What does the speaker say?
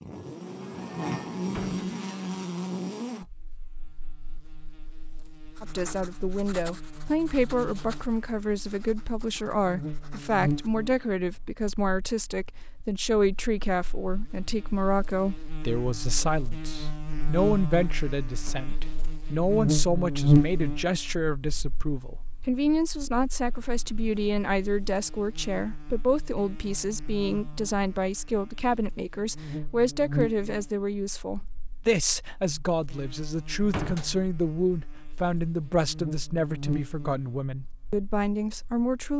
Popped us out of the window. Plain paper or buckram covers of a good publisher are, in fact, more decorative because more artistic than showy tree-calf or antique morocco. There was a silence. No one ventured a dissent. No one so much as made a gesture of disapproval. Convenience was not sacrificed to beauty in either desk or chair, but both the old pieces, being designed by skilled cabinet makers, were as decorative as they were useful. This, as God lives, is the truth concerning the wound found in the breast of this never-to-be-forgotten woman. Good bindings are more truly